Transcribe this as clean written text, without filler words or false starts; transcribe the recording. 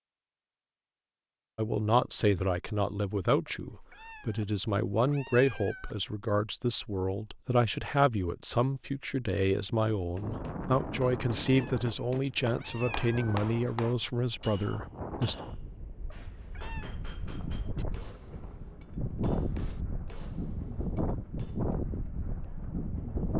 I will not say that I cannot live without you, but it is my one great hope as regards this world that I should have you at some future day as my own. Mountjoy conceived that his only chance of obtaining money arose from his brother.